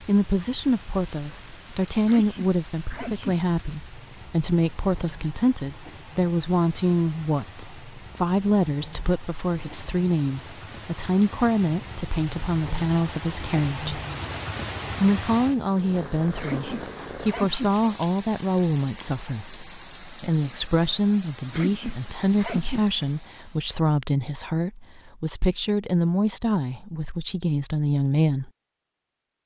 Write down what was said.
In the position of Porthos, D'Artagnan would have been perfectly happy, and to make Porthos contented, there was wanting, what? 5 letters to put before his 3 names, a tiny coronet to paint upon the panels of his carriage. In recalling all he had been through, he foresaw all that Raoul might suffer, and the expression of the deep and tender compassion which throbbed in his heart was pictured in the moist eye with which he gazed on the young man.